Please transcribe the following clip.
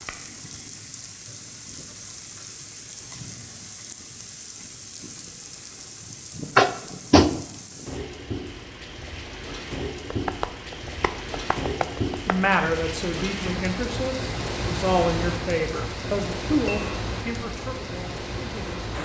Matter that's so deeply interested is all in your favor because the tool imperturbable